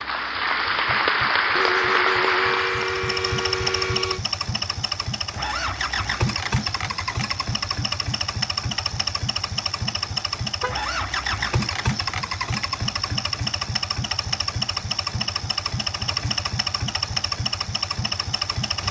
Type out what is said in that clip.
(no speech)